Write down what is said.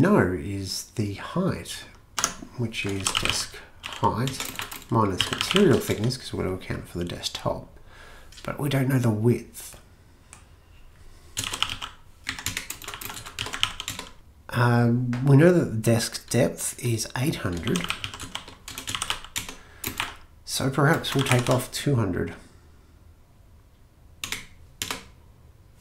know is the height, which is desk height minus material thickness, because we're going to account for the desktop, but we don't know the width. We know that the desk depth is 800, so perhaps we'll take off 200.